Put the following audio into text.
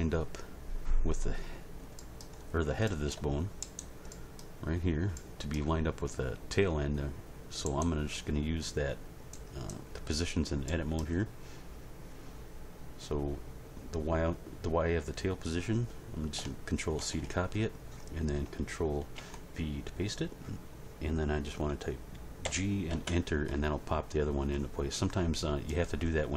end up with the head of this bone right here to be lined up with the tail end. So I'm just going to use that the positions in edit mode here. So the Y of the tail position, I'm just going to Control C to copy it, and then Control V to paste it, and then I just want to type G and enter, and that'll pop the other one into place. Sometimes you have to do that